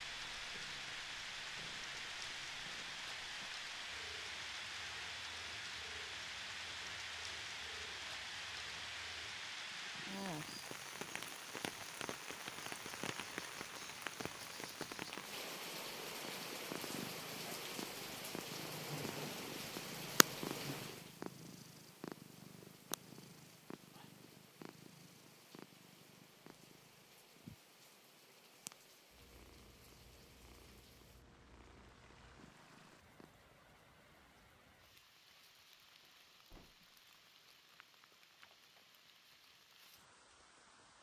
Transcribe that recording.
(no speech)